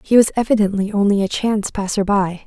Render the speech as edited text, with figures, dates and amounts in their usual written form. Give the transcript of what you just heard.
He was evidently only a chance passerby.